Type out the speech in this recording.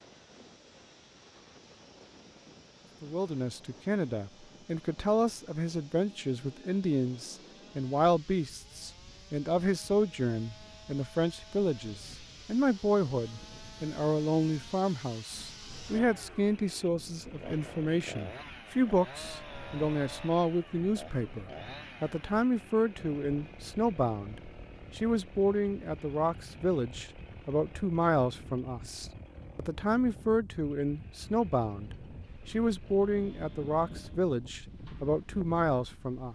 the wilderness to Canada, and could tell us of his adventures with Indians and wild beasts, and of his sojourn in the French villages. In my boyhood, in our lonely farmhouse, we had scanty sources of information, few books, and only a small weekly newspaper, at the time referred to in Snowbound. She was boarding at the Rocks village, about 2 miles from us. At the time referred to in Snowbound, she was boarding at the Rocks village, about 2 miles from us.